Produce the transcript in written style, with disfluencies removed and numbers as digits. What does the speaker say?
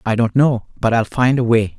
I don't know, but I'll find a way.